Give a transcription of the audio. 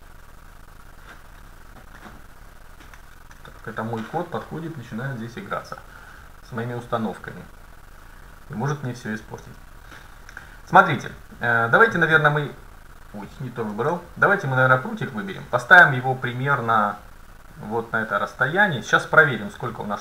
Это мой кот подходит, начинает здесь играться с моими установками. И может мне все испортить. Смотрите, давайте, наверное, мы... Ой, не то выбрал. Давайте мы, наверное, прутик выберем. Поставим его примерно вот на это расстояние. Сейчас проверим, сколько у нас